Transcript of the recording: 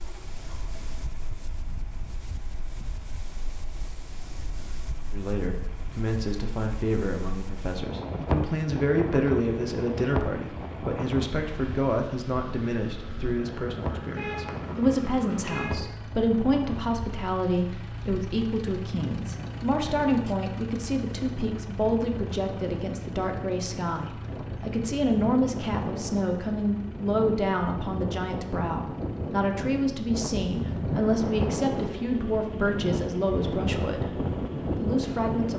A year later, he commences to find favor among the professors, complains very bitterly of this at a dinner party, but his respect for Goethe has not diminished through his personal experience. It was a peasant's house, but in point of hospitality, it was equal to a king's. From our starting point, we could see the two peaks boldly projected against the dark gray sky. I could see an enormous cap of snow coming low down upon the giant's brow. Not a tree was to be seen, unless we except a few dwarf birches as low as brushwood. The loose fragments